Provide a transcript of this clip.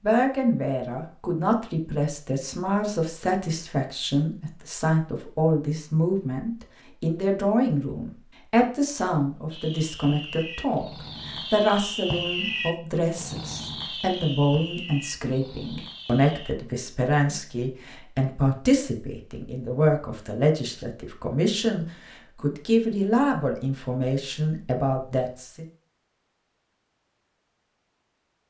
Berg and Vera could not repress their smiles of satisfaction at the sight of all this movement in their drawing room, at the sound of the disconnected talk, the rustling of dresses, and the bowing and scraping. Connected with Speransky and participating in the work of the Legislative Commission could give reliable information about that situation.